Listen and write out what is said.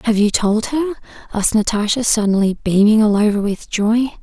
"Have you told her?" asked Natasha, suddenly beaming all over with joy.